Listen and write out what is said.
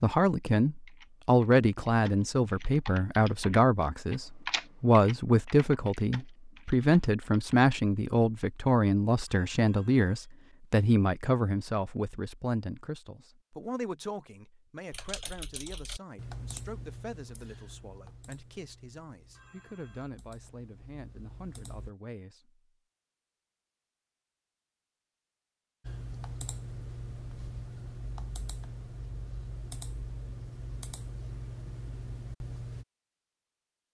The harlequin, already clad in silver paper out of cigar boxes, was, with difficulty, prevented from smashing the old Victorian lustre chandeliers that he might cover himself with resplendent crystals. But while they were talking, Mayer crept round to the other side and stroked the feathers of the little swallow and kissed his eyes. He could have done it by sleight of hand in 100 other ways.